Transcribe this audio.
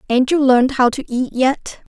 Ain't you learned how to eat yet?